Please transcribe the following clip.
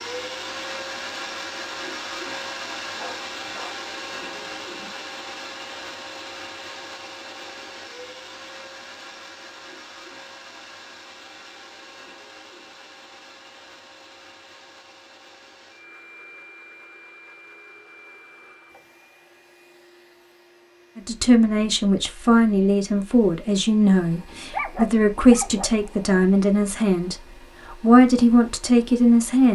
A determination which finally led him forward, as you know, with the request to take the diamond in his hand. Why did he want to take it in his hand?